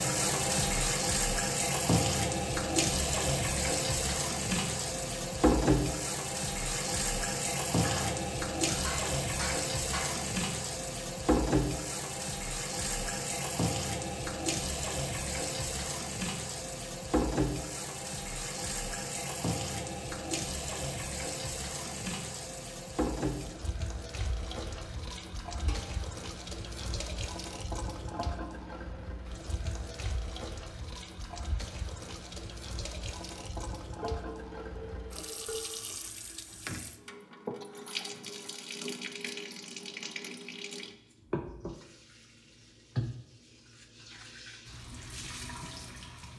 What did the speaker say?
(no speech)